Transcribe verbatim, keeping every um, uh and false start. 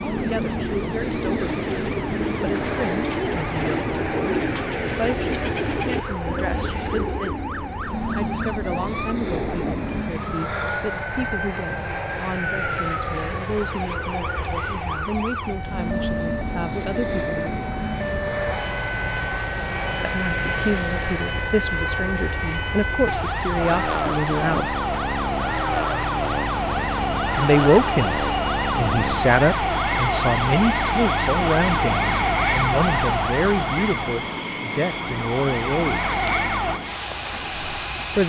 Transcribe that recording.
Altogether, she was very sober looking, but her trim, like New York dresses. But if she isn't handsomely dressed, she could sing. I discovered a long time ago, Peter," said he, "that people who get on best in this world are those who make the most of what they have and waste no time wishing they could have what other people have." At once it came over Peter that this was a stranger to him, and of course his curiosity was aroused. And they woke him, and he sat up and saw many snakes all round him, and one of them very beautiful, decked in royal robes.